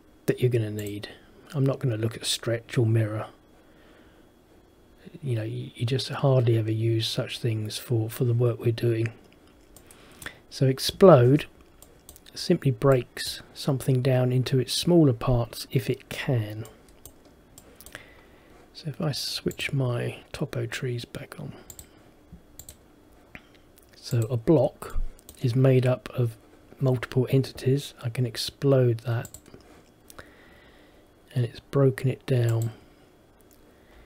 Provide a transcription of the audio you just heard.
that you're going to need. I'm not going to look at stretch or mirror. You know, you just hardly ever use such things for the work we're doing. So explode simply breaks something down into its smaller parts if it can. So if I switch my topo trees back on. So a block is made up of multiple entities. I can explode that, and it's broken it down